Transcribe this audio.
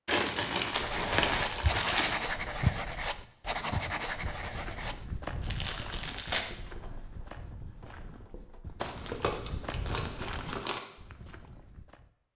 (no speech)